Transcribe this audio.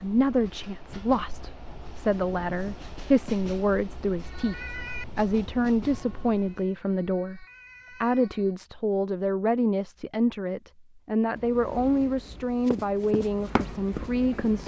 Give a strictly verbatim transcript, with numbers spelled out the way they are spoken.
"Another chance lost," said the latter, hissing the words through his teeth, as he turned disappointedly from the door. Attitudes told of their readiness to enter it, and that they were only restrained by waiting for some preconcerted